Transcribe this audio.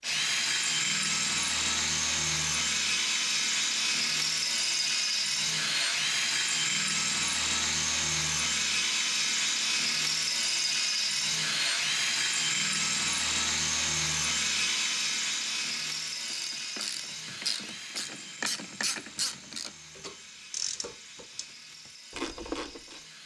(no speech)